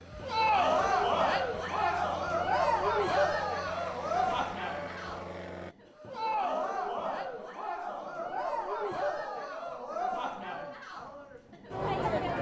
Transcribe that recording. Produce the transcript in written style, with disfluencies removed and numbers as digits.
(no speech)